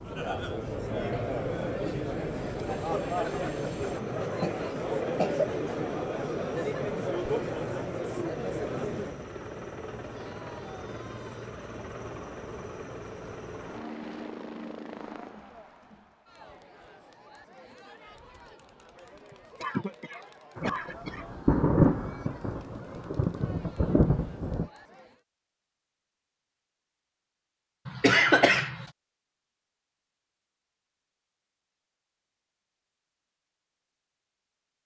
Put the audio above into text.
(no speech)